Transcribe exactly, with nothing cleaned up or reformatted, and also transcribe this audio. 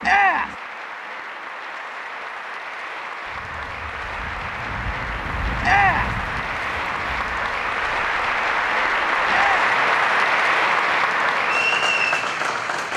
Ah!